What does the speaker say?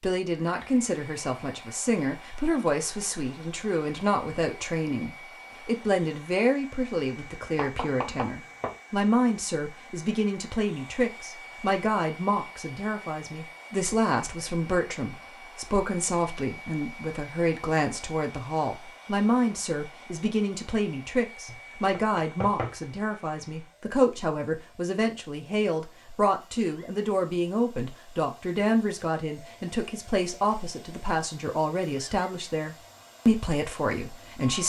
Billy did not consider herself much of a singer, but her voice was sweet and true, and not without training. It blended very prettily with the clear, pure tenor. "My mind, sir, is beginning to play me tricks. My guide mocks and terrifies me." This last was from Bertram, spoken softly and with a hurried glance toward the hall. "My mind, sir, is beginning to play me tricks. My guide mocks and terrifies me." The coach, however, was eventually hailed, brought to, and the door being opened, Dr. Danvers got in and took his place opposite to the passenger already established there. "Let me play it for you," and she